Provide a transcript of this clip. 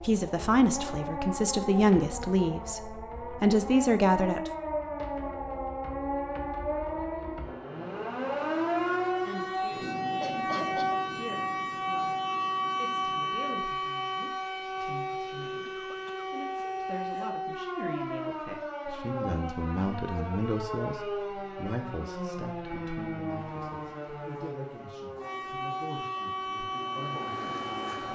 Peas of the finest flavor consist of the youngest leaves, and as these are gathered at and the fish here, it's to be a daily companion. Timid is timid, and it seems there's a lot of machinery in the outfit. Machine guns were mounted on windowsills, rifles stacked between the mattresses. We did air conditioning, and the door shut with the automatic